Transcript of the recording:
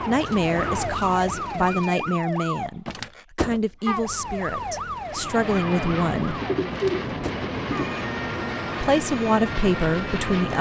Nightmare is caused by the nightmare man, a kind of evil spirit, struggling with one. Place a wad of paper between the